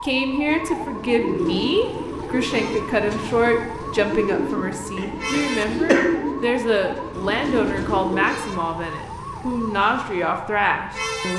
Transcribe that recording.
Came here to forgive me. Grushenka cut him short, jumping up from her seat. You remember? There's a landowner called Maximov in it, whom Nozdryov thrashed.